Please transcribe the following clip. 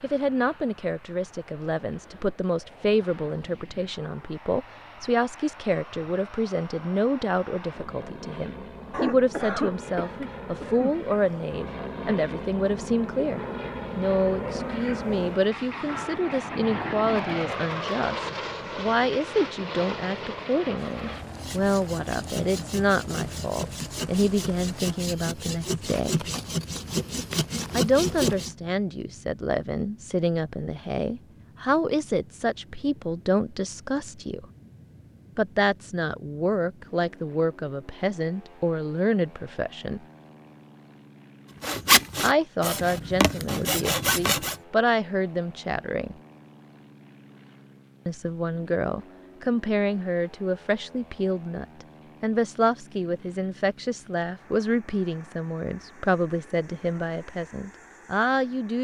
If it had not been a characteristic of Levin's to put the most favorable interpretation on people, Swiaski's character would have presented no doubt or difficulty to him. He would have said to himself, a fool or a knave, and everything would have seemed clear. No, excuse me, but if you consider this inequality as unjust, why is it you don't act accordingly? Well, what of it? It's not my fault. And he began thinking about the next day. I don't understand you, said Levin, sitting up in the hay. How is it such people don't disgust you? But that's not work like the work of a peasant or a learned profession. I thought our gentlemen would be asleep, but I heard them chattering. Of one girl, comparing her to a freshly peeled nut, and Veslovsky, with his infectious laugh, was repeating some words, probably said to him by a peasant. Ah, you do